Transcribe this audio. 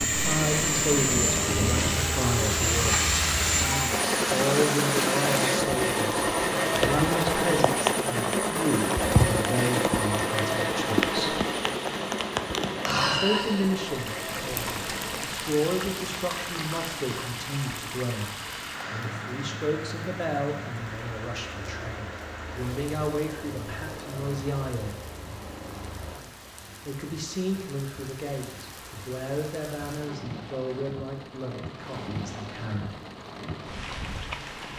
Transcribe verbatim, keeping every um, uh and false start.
I say this to the fire of the world. All in the wild soldiers, one of his presence and few away from the present troops. Both in the mission, scores of destruction must they continue to grow, and the three strokes of the bell and the men rush the train, winding our way through the packed and noisy aisle. They could be seen coming through the gate, the glare of their banners and the bulging like blood of the coffins they carried.